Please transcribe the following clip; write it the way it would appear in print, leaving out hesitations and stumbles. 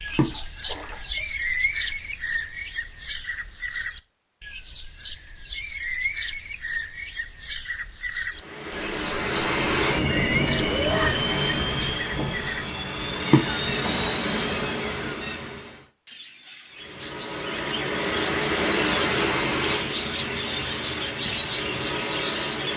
(no speech)